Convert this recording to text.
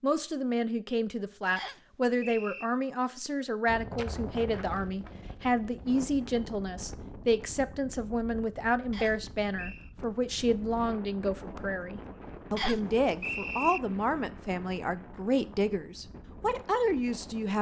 Most of the men who came to the flat, whether they were army officers or radicals who hated the army, had the easy gentleness, the acceptance of women without embarrassed banter, for which she had longed in Gopher Prairie. Help him dig, for all the Marmot family are great diggers. What other use do you have